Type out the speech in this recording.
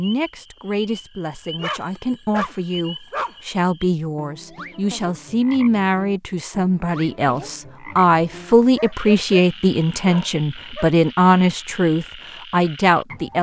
Next greatest blessing which I can offer you shall be yours. You shall see me married to somebody else. I fully appreciate the intention, but in honest truth, I doubt the